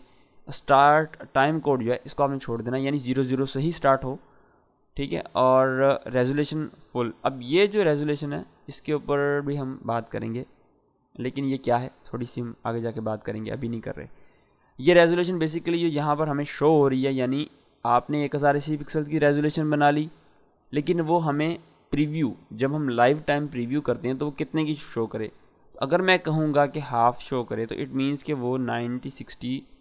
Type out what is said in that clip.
Start time code जो है इसको आपने छोड़ देना, यानी 00 से ही स्टार्ट हो, ठीक है। और रेजोल्यूशन फुल। अब ये जो रेजोल्यूशन है इसके ऊपर भी हम बात करेंगे, लेकिन ये क्या है थोड़ी सी हम आगे जाके बात करेंगे, अभी नहीं कर रहे। ये रेजोल्यूशन बेसिकली जो यहाँ पर हमें शो हो रही है, यानी आपने 1080 पिक्सल की रेजोल्यूशन बना ली, लेकिन वो हमें प्रीव्यू, जब हम लाइव टाइम प्रीव्यू करते हैं तो वो कितने की शो करे। तो अगर मैं कहूँगा कि हाफ शो करे तो इट मीन्स कि वो 9060